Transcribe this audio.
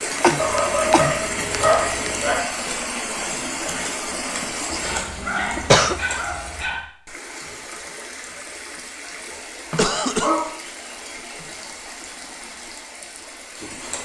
(no speech)